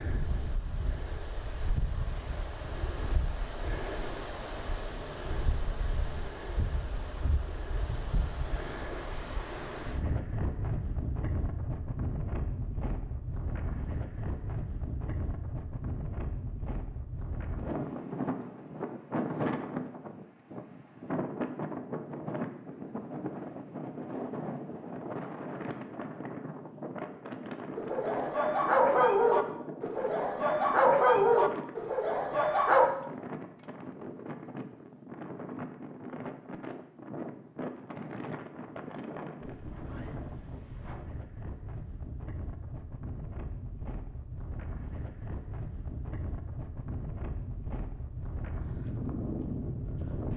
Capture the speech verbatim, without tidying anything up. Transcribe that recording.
(no speech)